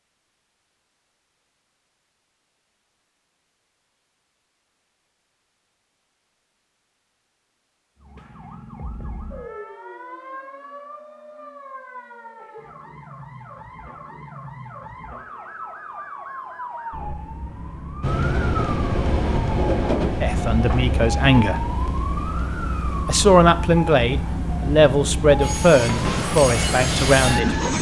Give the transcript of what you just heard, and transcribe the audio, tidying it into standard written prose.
F under Miko's anger. I saw on Upland Glade a level spread of fern with the forest banks around it.